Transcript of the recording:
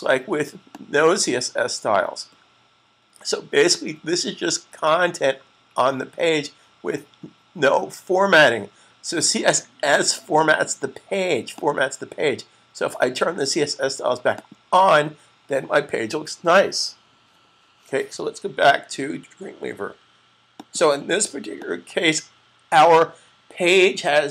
like with no CSS styles. So basically, this is just content on the page with no formatting. So CSS formats the page. So if I turn the CSS styles back on, then my page looks nice. Okay, so let's go back to Dreamweaver. So in this particular case, our page has